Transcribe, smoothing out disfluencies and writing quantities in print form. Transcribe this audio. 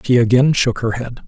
He again shook her head.